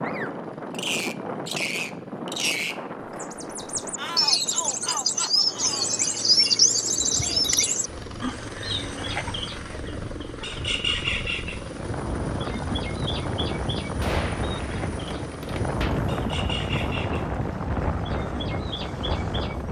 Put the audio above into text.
(no speech)